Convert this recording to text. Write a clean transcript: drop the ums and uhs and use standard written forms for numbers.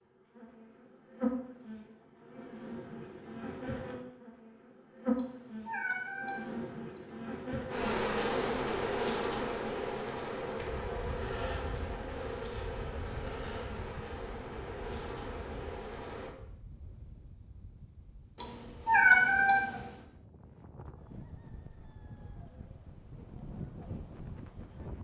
(no speech)